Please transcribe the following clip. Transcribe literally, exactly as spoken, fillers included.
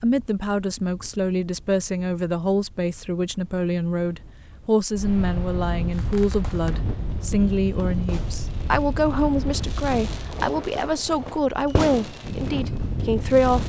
Amid the powder smoke slowly dispersing over the whole space through which Napoleon rode, horses and men were lying in pools of blood, singly or in heaps. "I will go home with Mister Grey. I will be ever so good, I will. Indeed, King Threolf,